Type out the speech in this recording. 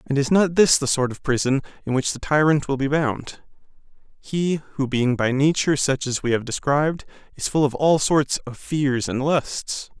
And is not this the sort of prison in which the tyrant will be bound? He who, being by nature such as we have described, is full of all sorts of fears and lusts,